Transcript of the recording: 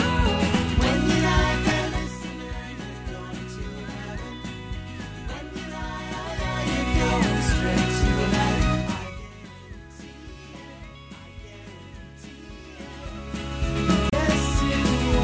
(no speech)